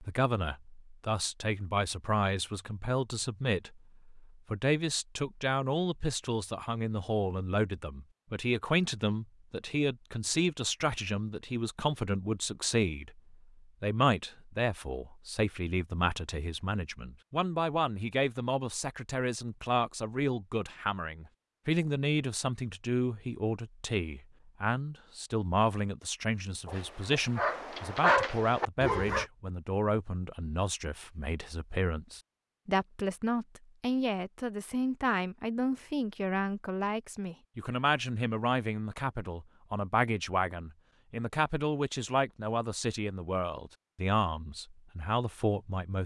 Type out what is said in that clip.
The governor, thus taken by surprise, was compelled to submit, for Davis took down all the pistols that hung in the hall and loaded them, but he acquainted them that he had conceived a stratagem that he was confident would succeed. They might, therefore, safely leave the matter to his management. One by one he gave the mob of secretaries and clerks a real good hammering. Feeling the need of something to do, he ordered tea, and, still marvelling at the strangeness of his position, was about to pour out the beverage when the door opened and Nozdrev made his appearance. "Doubtless not, and yet, at the same time, I don't think your uncle likes me." You can imagine him arriving in the capital on a baggage wagon, in the capital which is like no other city in the world, the arms, and how the fort might most